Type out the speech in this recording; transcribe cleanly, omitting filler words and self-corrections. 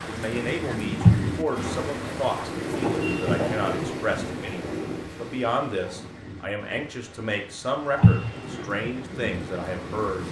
It may enable me to forge some of the thoughts and feelings that I cannot express to anyone. But beyond this, I am anxious to make some record of strange things that I have heard